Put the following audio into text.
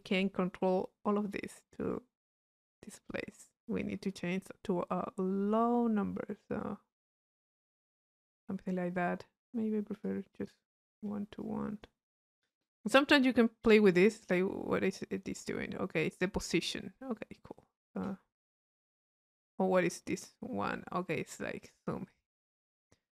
can't control all of this to this place. We need to change to a low number, so something like that. Maybe I prefer just 1 to 1. Sometimes you can play with this, like what is this doing? Okay, it's the position. Okay, cool. Or what is this one? Okay, it's like zoom.